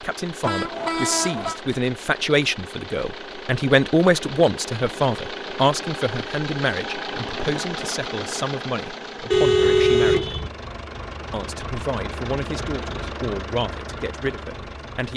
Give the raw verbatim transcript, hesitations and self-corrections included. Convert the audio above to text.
Captain Farmer was seized with an infatuation for the girl, and he went almost at once to her father, asking for her hand in marriage and proposing to settle a sum of money upon her if she married him. He asked to provide for one of his daughters, or rather to get rid of her, and he